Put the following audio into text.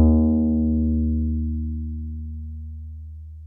(no speech)